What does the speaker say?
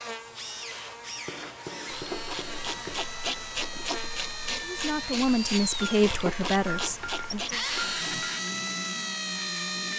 She was not the woman to misbehave toward her betters.